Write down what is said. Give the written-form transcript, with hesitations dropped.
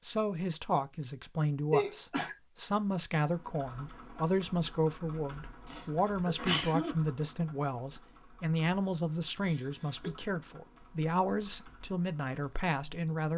So his talk is explained to us. Some must gather corn, others must go for wood. Water must be brought from the distant wells, and the animals of the strangers must be cared for. The hours till midnight are passed in rather